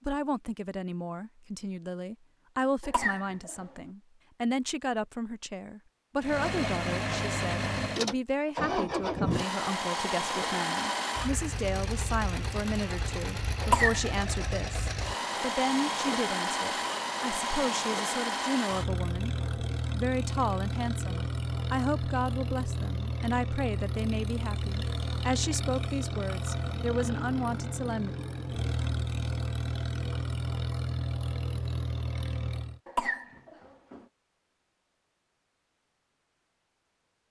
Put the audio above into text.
But I won't think of it any more, continued Lily. I will fix my mind to something. And then she got up from her chair. But her other daughter, she said, would be very happy to accompany her uncle to Guestwick Manor. Mrs. Dale was silent for a minute or two before she answered this. But then she did answer. I suppose she is a sort of Juno of a woman, very tall and handsome. I hope God will bless them, and I pray that they may be happy. As she spoke these words, there was an unwonted solemnity.